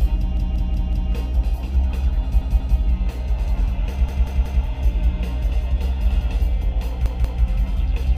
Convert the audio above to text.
(no speech)